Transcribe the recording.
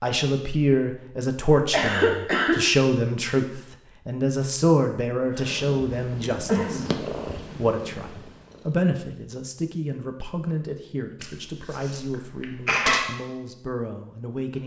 I shall appear as a torch bearer to show them truth, and as a sword bearer to show them justice. What a triumph! A benefit is a sticky and repugnant adherence which deprives you of free movement. The mole's burrow and awakening